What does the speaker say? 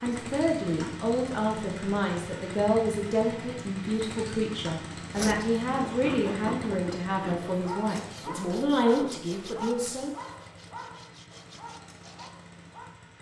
And thirdly, old Arthur premised that the girl was a delicate and beautiful creature, and that he had really a hankering to have her for his wife. It's more than I ought to give, but you're so